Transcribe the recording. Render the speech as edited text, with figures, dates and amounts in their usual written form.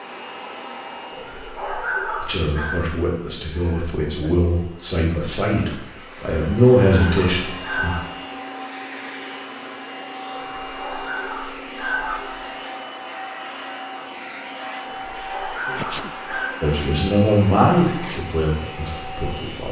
Actually, my first witness to Gilverthwaite's will side by side, I had no hesitation. She was never married, she plainly insisted.